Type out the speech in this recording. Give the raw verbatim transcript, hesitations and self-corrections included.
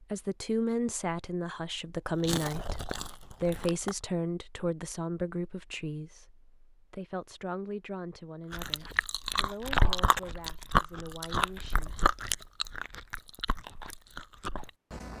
As the two men sat in the hush of the coming night, their faces turned toward the somber group of trees. They felt strongly drawn to one another. The lower hills were wrapped as in a winding sheet.